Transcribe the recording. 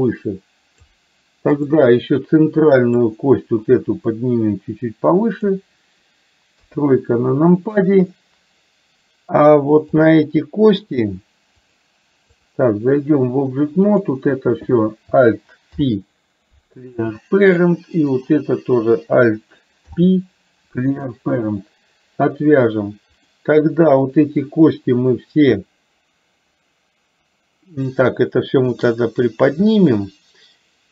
выше. Тогда еще центральную кость вот эту поднимем чуть-чуть повыше. Тройка на нампаде. А вот на эти кости, так, зайдем в Object Mode, вот это все Alt-P, Clear Parent, и вот это тоже Alt-P, Clear Parent. Отвяжем. Тогда вот эти кости мы все, так, это все мы тогда приподнимем.